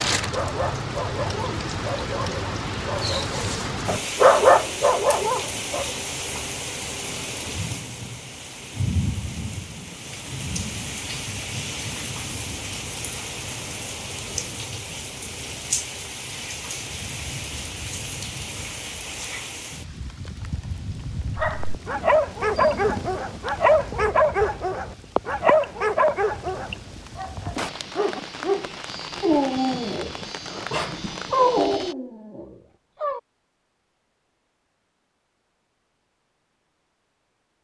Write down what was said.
(no speech)